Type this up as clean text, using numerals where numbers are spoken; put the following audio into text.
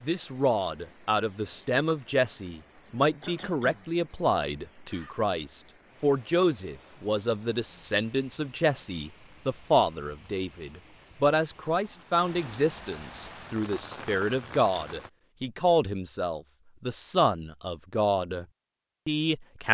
This rod out of the stem of Jesse might be correctly applied to Christ, for Joseph was of the descendants of Jesse, the father of David. But as Christ found existence through the Spirit of God, he called himself the Son of God.